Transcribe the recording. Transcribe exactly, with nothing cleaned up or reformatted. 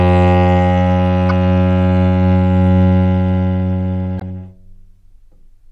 (no speech)